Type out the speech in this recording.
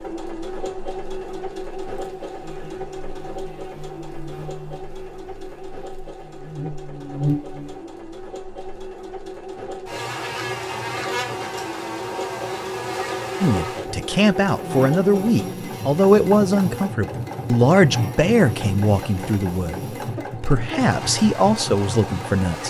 To camp out for another week, although it was uncomfortable. A large bear came walking through the wood. Perhaps he also was looking for nuts.